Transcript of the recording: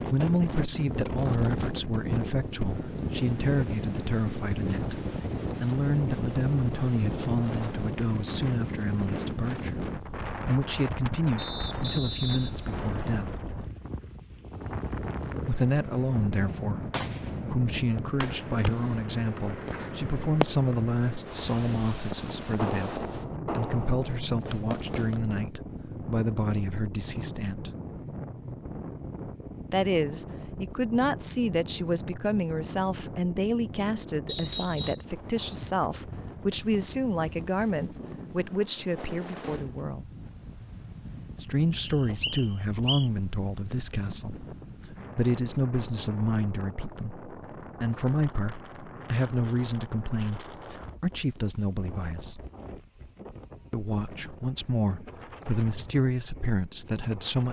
When Emily perceived that all her efforts were ineffectual, she interrogated the terrified Annette, and learned that Madame Montoni had fallen into a doze soon after Emily's departure, in which she had continued until a few minutes before death. With Annette alone, therefore, whom she encouraged by her own example, she performed some of the last solemn offices for the dead, and compelled herself to watch during the night by the body of her deceased aunt. That is, he could not see that she was becoming herself and daily casted aside that fictitious self, which we assume like a garment with which to appear before the world. Strange stories, too, have long been told of this castle, but it is no business of mine to repeat them, and for my part, I have no reason to complain. Our chief does nobly by us. To watch once more for the mysterious appearance that had so much